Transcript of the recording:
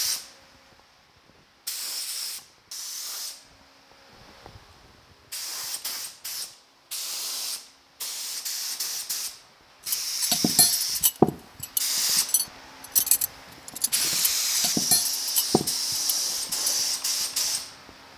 (no speech)